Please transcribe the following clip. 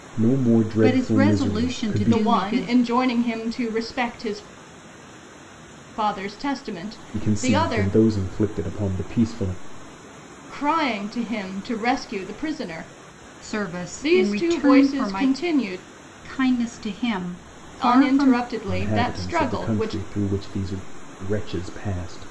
No more dreadful But his resolution to do one enjoining him to respect his father's testament, the other from those inflicted upon the peaceful, crying to him to rescue the prisoner. Service. These two voices continued, kindness to him, uninterruptedly, that struggle through which these wretches passed.